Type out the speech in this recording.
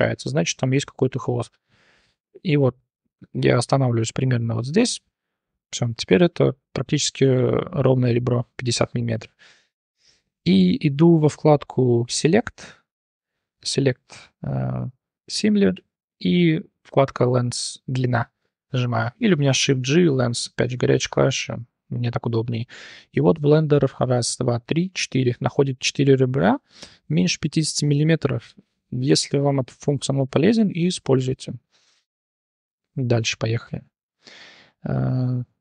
повышается, значит, там есть какой-то хвост. И вот я останавливаюсь примерно вот здесь. Все, теперь это практически ровное ребро, 50 мм. И иду во вкладку Select Similar и вкладка Lens длина нажимаю. Или у меня Shift-G, Lens, опять же, горячая клавиша, мне так удобнее. И вот Blender 1, 2, 3, 4 находит 4 ребра меньше 50 мм. Если вам этот функционал полезен, и используйте. Дальше поехали.